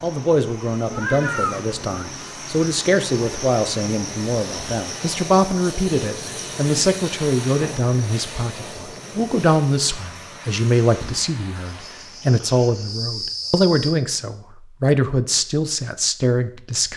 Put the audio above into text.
All the boys were grown up and done for by this time, so it is scarcely worthwhile saying anything more about them. Mr. Boffin repeated it, and the secretary wrote it down in his pocketbook. "We'll go down this way, as you may like to see," he heard, "and it's all in the road." While they were doing so, Riderhood still sat staring disgusted.